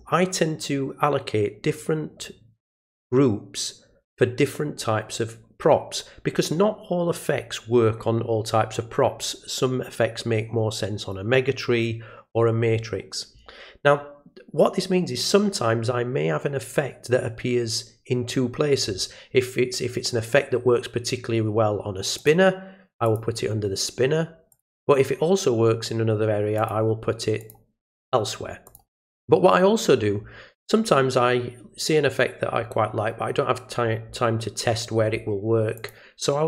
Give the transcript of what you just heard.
I tend to allocate different groups for different types of props, because not all effects work on all types of props. Some effects make more sense on a mega tree or a matrix. Now, what this means is sometimes I may have an effect that appears in two places. If it's an effect that works particularly well on a spinner, I will put it under the spinner. But if it also works in another area, I will put it elsewhere. But what I also do, sometimes I see an effect that I quite like, but I don't have time to test where it will work. So